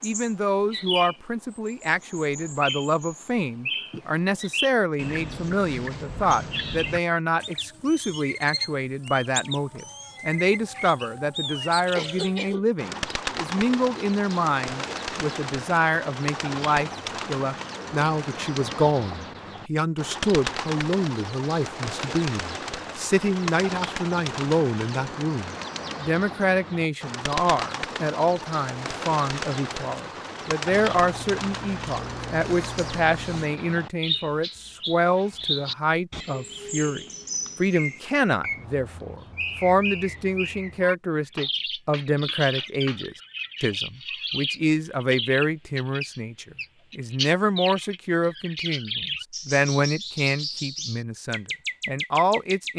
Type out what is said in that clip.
Even those who are principally actuated by the love of fame are necessarily made familiar with the thought that they are not exclusively actuated by that motive, and they discover that the desire of getting a living is mingled in their minds with the desire of making life delightful. Now that she was gone, he understood how lonely her life must have been, sitting night after night alone in that room. Democratic nations are, at all times, fond of equality, but there are certain epochs at which the passion they entertain for it swells to the height of fury. Freedom cannot, therefore, form the distinguishing characteristic of democratic ages. Despotism, which is of a very timorous nature, is never more secure of continuance than when it can keep men asunder, and all its